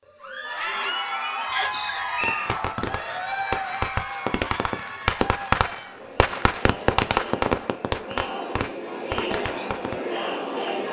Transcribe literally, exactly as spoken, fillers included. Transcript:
(no speech)